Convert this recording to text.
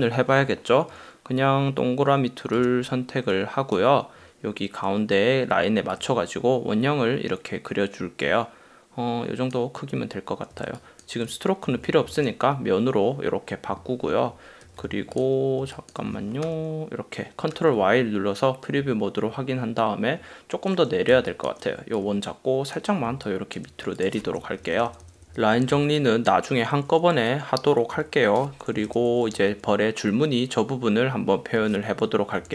해봐야겠죠. 그냥 동그라미 툴을 선택을 하고요. 여기 가운데 라인에 맞춰 가지고 원형을 이렇게 그려 줄게요. 이 정도 크기면 될 것 같아요. 지금 스트로크는 필요 없으니까 면으로 이렇게 바꾸고요. 그리고 잠깐만요. 이렇게 컨트롤 Y를 눌러서 프리뷰 모드로 확인한 다음에 조금 더 내려야 될 것 같아요. 이 원 잡고 살짝만 더 이렇게 밑으로 내리도록 할게요. 라인 정리는 나중에 한꺼번에 하도록 할게요. 그리고 이제 벌의 줄무늬 저 부분을 한번 표현을 해 보도록 할게요.